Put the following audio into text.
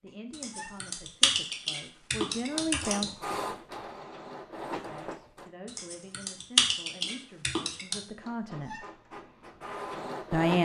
The Indians upon the Pacific slope were generally found to those living in the central and eastern portions of the continent. Diana.